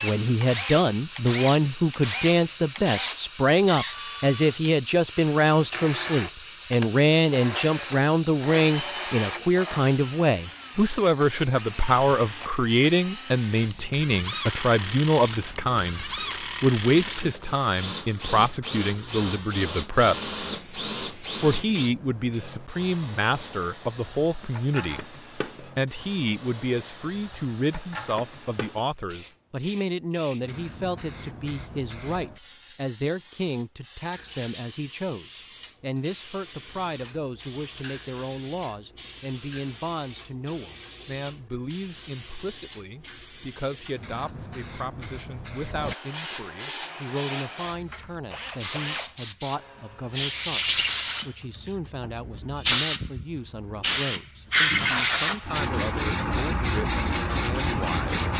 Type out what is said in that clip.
When he had done, the one who could dance the best sprang up as if he had just been roused from sleep, and ran and jumped round the ring in a queer kind of way. Whosoever should have the power of creating and maintaining a tribunal of this kind would waste his time in prosecuting the liberty of the press, for he would be the supreme master of the whole community, and he would be as free to rid himself of the authors. But he made it known that he felt it to be his right, as their king, to tax them as he chose. And this hurt the pride of those who wished to make their own laws and be in bonds to no one. Man believes implicitly because he adopts a proposition without inquiry. He rode in a fine turnip that he had bought of Governor Sharp, which he soon found out was not meant for use on rough roads. Some time or other, old wits and wise